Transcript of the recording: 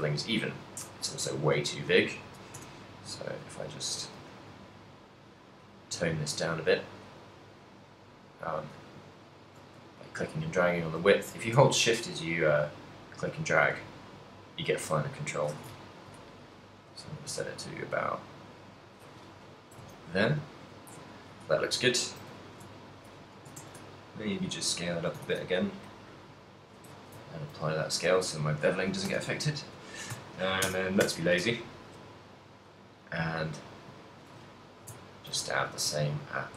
is even. It's also way too big. So if I just tone this down a bit, by clicking and dragging on the width. If you hold Shift as you click and drag, you get finer control. So I'm going to set it to about there. That looks good. Maybe just scale it up a bit again and apply that scale so my beveling doesn't get affected. And then let's be lazy and just add the same at